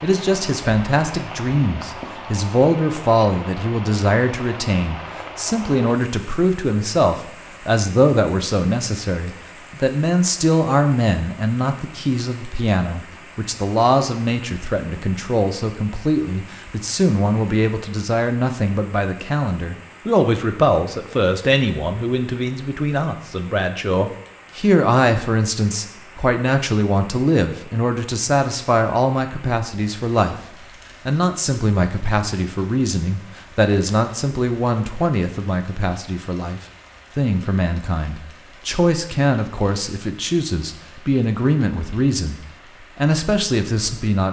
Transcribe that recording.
It is just his fantastic dreams, his vulgar folly that he will desire to retain, simply in order to prove to himself, as though that were so necessary, that men still are men and not the keys of the piano, which the laws of nature threaten to control so completely that soon one will be able to desire nothing but by the calendar. We always repulse at first anyone who intervenes between us and Bradshaw. Here I, for instance, quite naturally want to live in order to satisfy all my capacities for life, and not simply my capacity for reasoning, that is, not simply 1/20th of my capacity for life, thing for mankind. Choice can, of course, if it chooses, be in agreement with reason, and especially if this be not